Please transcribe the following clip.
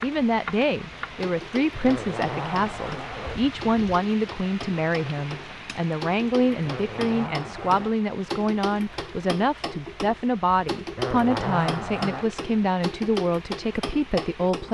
Even that day, there were 3 princes at the castle, each one wanting the queen to marry him, and the wrangling and bickering and squabbling that was going on was enough to deafen a body. Upon a time, St. Nicholas came down into the world to take a peep at the old place.